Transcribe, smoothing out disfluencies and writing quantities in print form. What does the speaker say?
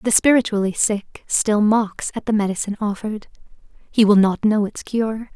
The spiritually sick still mocks at the medicine offered. He will not know its cure.